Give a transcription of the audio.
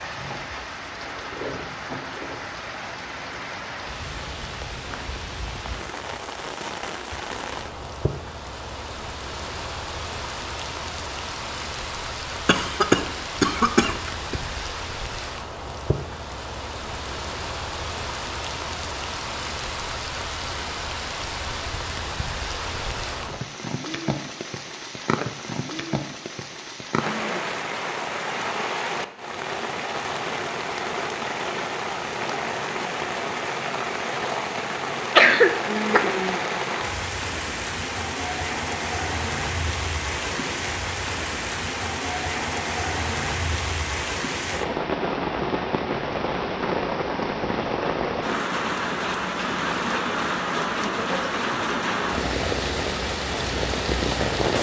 (no speech)